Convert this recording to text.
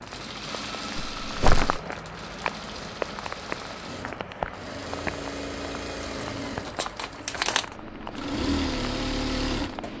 (no speech)